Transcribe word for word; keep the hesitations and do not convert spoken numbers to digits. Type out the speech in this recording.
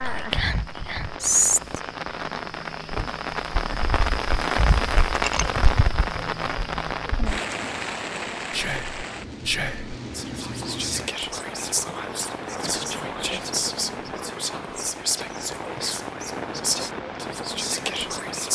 (no speech)